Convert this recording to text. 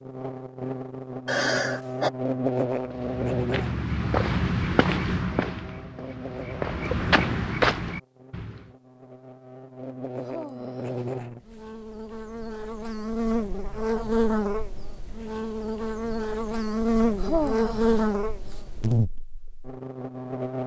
(no speech)